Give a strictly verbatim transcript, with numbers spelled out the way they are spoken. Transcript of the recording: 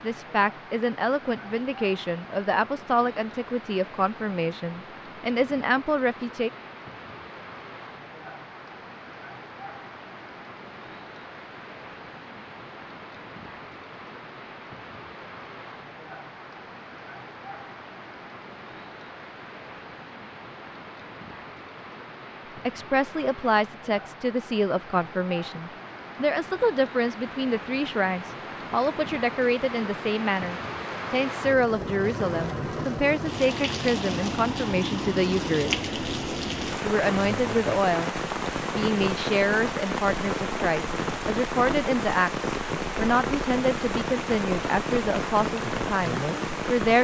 This fact is an eloquent vindication of the apostolic antiquity of confirmation, and is an ample refutation expressly applies the text to the seal of confirmation. There is little difference between the three shrines, all of which are decorated in the same manner. Saint Cyril of Jerusalem compares the sacred chrism and confirmation to the Eucharist. "We were anointed with oil, being made sharers and partners of Christ, as recorded in the Acts, were not intended to be continued after the apostles' time, for there